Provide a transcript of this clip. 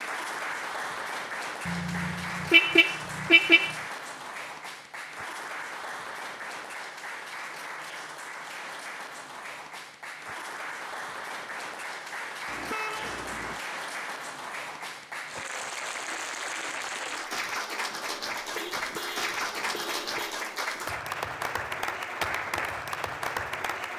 (no speech)